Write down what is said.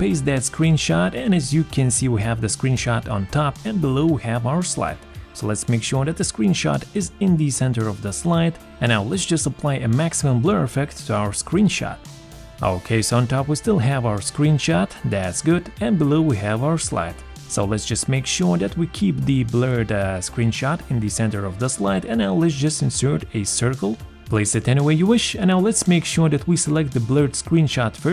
paste that screenshot, and as you can see we have the screenshot on top and below we have our slide. So let's make sure that the screenshot is in the center of the slide, and now let's just apply a maximum blur effect to our screenshot. Okay, so on top we still have our screenshot, that's good, and below we have our slide. So let's just make sure that we keep the blurred screenshot in the center of the slide, and now let's just insert a circle. Place it any way you wish, and now let's make sure that we select the blurred screenshot first.